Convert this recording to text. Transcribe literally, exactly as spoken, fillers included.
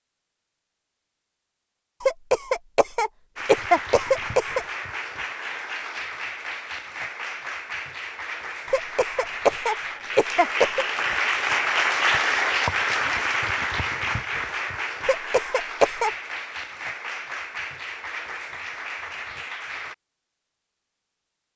(no speech)